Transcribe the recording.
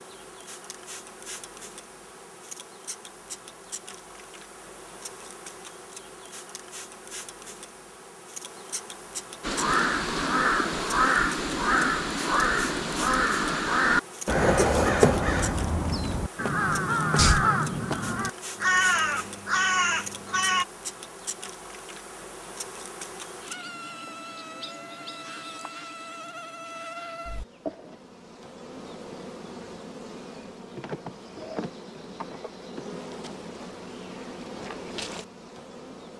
(no speech)